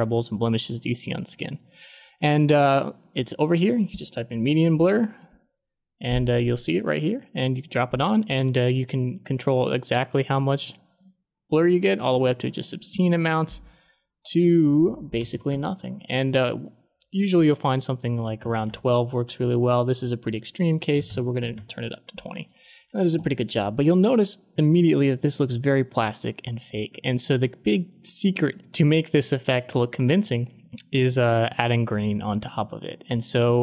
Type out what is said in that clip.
troubles and blemishes you see on the skin. And it's over here. You can just type in medium blur, and you'll see it right here. And you can drop it on, and you can control exactly how much blur you get, all the way up to just obscene amounts to basically nothing. And usually you'll find something like around 12 works really well. This is a pretty extreme case, so we're going to turn it up to 20. And that does a pretty good job, but you'll notice immediately that this looks very plastic and fake. And so the big secret to make this effect look convincing is adding grain on top of it. And so